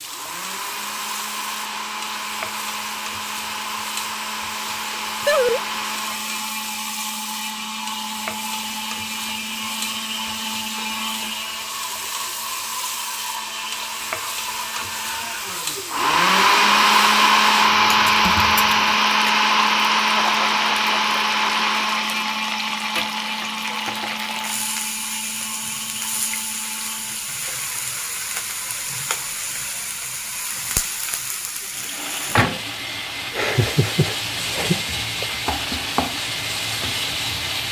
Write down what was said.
(no speech)